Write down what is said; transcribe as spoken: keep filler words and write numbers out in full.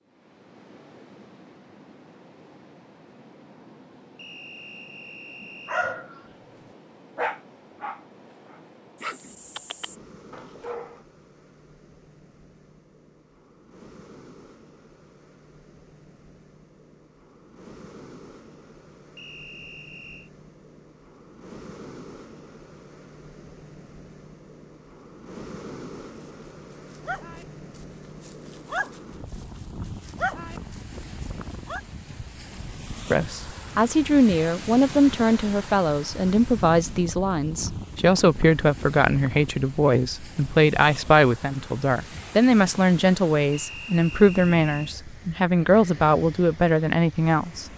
Press. As he drew near, one of them turned to her fellows and improvised these lines. She also appeared to have forgotten her hatred of boys, and played I Spy with them till dark. Then they must learn gentle ways, and improve their manners, and having girls about will do it better than anything else.